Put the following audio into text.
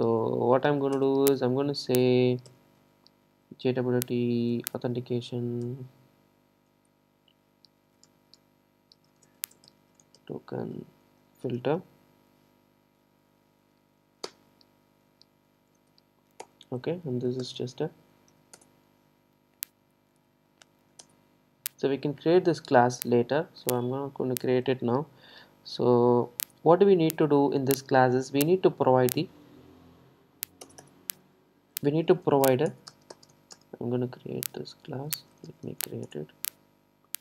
So what I'm going to do is I'm going to say JWT authentication token filter. Okay, and this is just so we can create this class later, so I'm not going to create it now. So what do we need to do in this class is we need to provide I'm going to create this class. Let me create it.